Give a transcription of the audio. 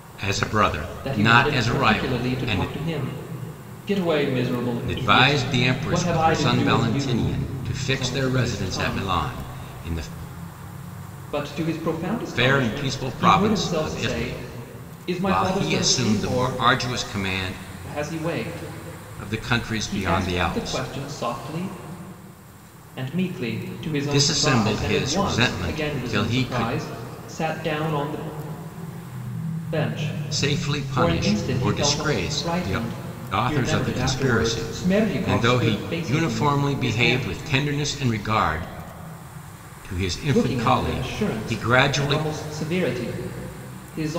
as a brother, not as a rival, and get away, miserable, advised the Empress and her son Valentinian to fix their residence at Milan, in the fair and peaceful province of Italy, while he assumed the more arduous command of the countries beyond the Alps. Disassembled his resentment till he could safely punish or disgrace the authors of the conspiracy, and though he uniformly behaved with tenderness and regard to his infant colleague, he gradually